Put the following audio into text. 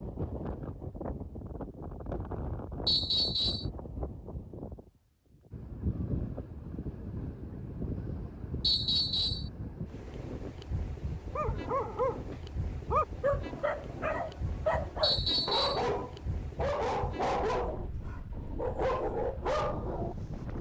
(no speech)